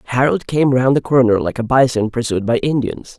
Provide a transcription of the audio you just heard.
Harold came round the corner like a bison pursued by Indians.